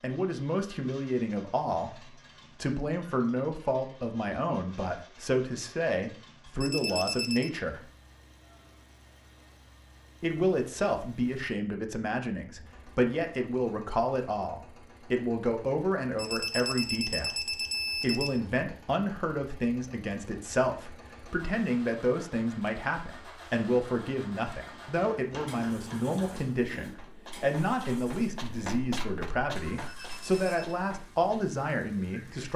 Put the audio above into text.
And what is most humiliating of all, to blame for no fault of my own, but, so to say, through the laws of nature. It will itself be ashamed of its imaginings, but yet it will recall it all. It will go over and over every detail. It will invent unheard of things against itself, pretending that those things might happen, and will forgive nothing, though it were my most normal condition, and not in the least disease or depravity, so that at last all desire in me to